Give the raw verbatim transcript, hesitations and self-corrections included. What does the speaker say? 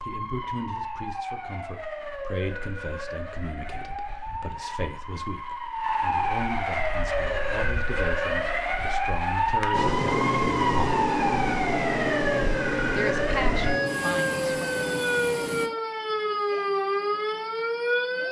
He importuned his priests for comfort, prayed, confessed, and communicated, but his faith was weak, and he owned that in spite of all his devotions, the strong terrorism kept him. There is passion behind